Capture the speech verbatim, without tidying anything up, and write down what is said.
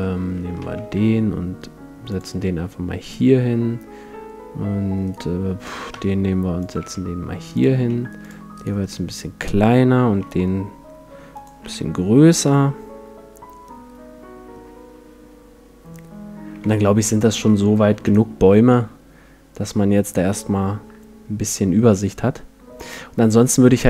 Ähm, nehmen wir den und setzen den einfach mal hier hin. Und äh, pff, den nehmen wir und setzen den mal hier hin. Der war jetzt ein bisschen kleiner und den ein bisschen größer. Und dann glaube ich, sind das schon so weit genug Bäume, dass man jetzt da erstmal ein bisschen Übersicht hat. Und ansonsten würde ich halt